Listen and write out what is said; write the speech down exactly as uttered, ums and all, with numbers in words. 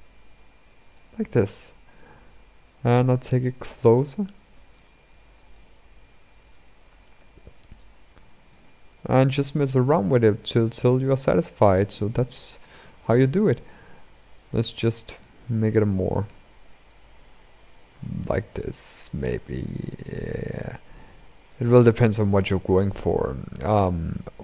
like this. And I'll take it closer. And just mess around with it till, till you are satisfied. So that's how you do it. Let's just make it a more like this, maybe. Yeah. It will depend on what you're going for. Um,